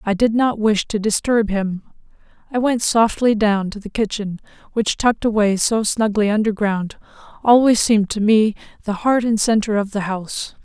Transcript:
I did not wish to disturb him. I went softly down to the kitchen, which, tucked away so snugly underground, always seemed to me the heart and center of the house.